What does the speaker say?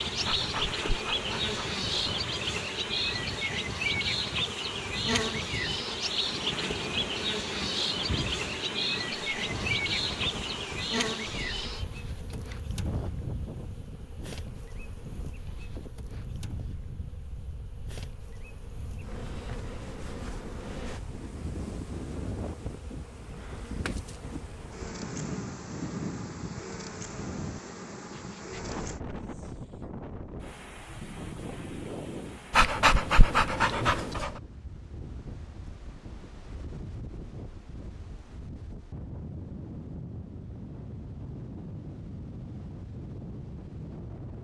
(no speech)